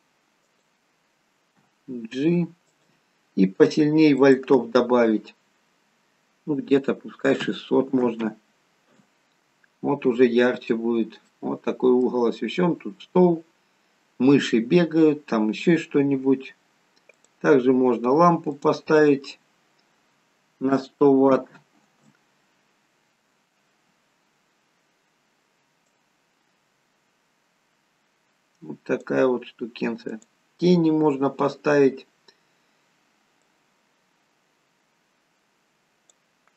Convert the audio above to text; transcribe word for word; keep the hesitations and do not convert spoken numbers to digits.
G. И посильнее вольтов добавить. Ну, где-то пускай шестьсот можно. Вот уже ярче будет. Вот такой угол освещен. Тут стол. Мыши бегают. Там еще что-нибудь. Также можно лампу поставить на сто ватт. Вот такая вот штукенция. Тени можно поставить.